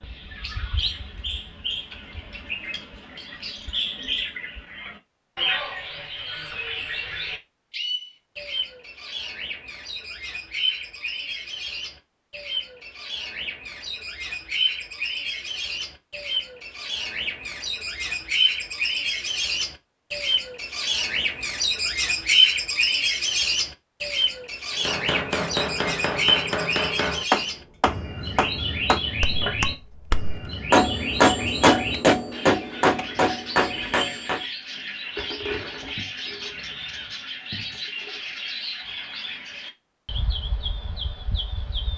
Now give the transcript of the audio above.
(no speech)